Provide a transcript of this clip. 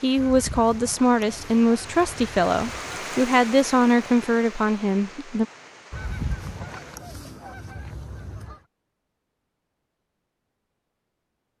he who was called the smartest and most trusty fellow, who had this honor conferred upon him.